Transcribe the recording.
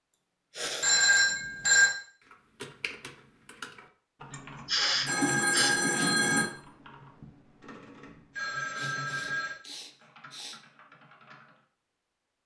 (no speech)